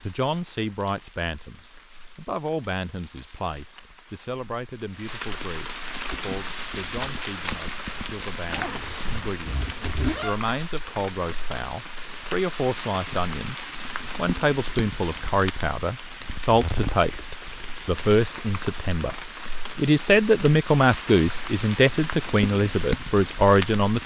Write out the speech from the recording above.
The John Sebright's Bantams. Above all bantams is placed the celebrated and beautiful breed called Sir John Sebright's Silver Bantam. Ingredients: the remains of cold roast fowl, 3 or 4 sliced onions, 1 tablespoonful of curry powder, salt to taste. The first in September. It is said that the Michaelmas goose is indebted to Queen Elizabeth for its origin on the